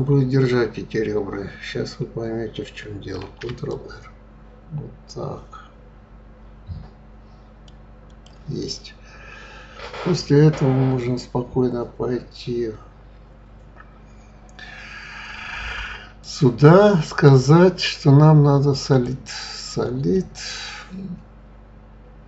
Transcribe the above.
Буду держать эти ребра. Сейчас вы поймете, в чем дело. Ctrl-R. Вот так. Есть. После этого мы можем спокойно пойти сюда, сказать, что нам надо солид.